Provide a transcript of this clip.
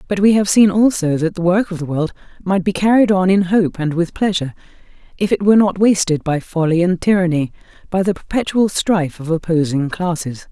But we have seen also that the work of the world might be carried on in hope and with pleasure, if it were not wasted by folly and tyranny, by the perpetual strife of opposing classes.